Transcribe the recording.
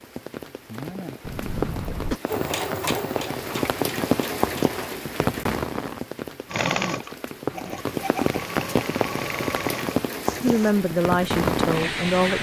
Mana? Remembered the lie she had told and all that